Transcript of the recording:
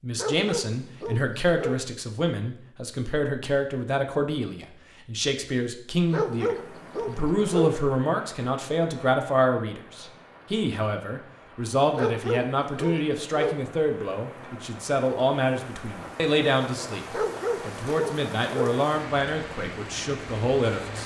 Miss Jameson, in her Characteristics of Women, has compared her character with that of Cordelia in Shakespeare's King Lear. The perusal of her remarks cannot fail to gratify our readers. He, however, resolved that if he had an opportunity of striking a third blow, it should settle all matters between them. They lay down to sleep, but towards midnight were alarmed by an earthquake which shook the whole edifice.